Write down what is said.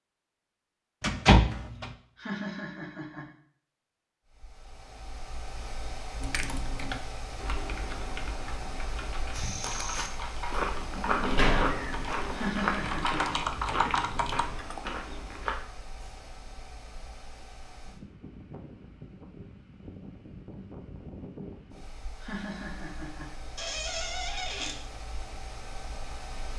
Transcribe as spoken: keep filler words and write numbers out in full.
(no speech)